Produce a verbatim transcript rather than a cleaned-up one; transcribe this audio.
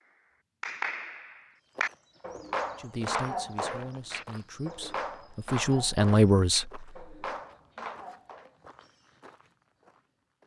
Of the estates of His Holiness, any troops, officials, and labourers.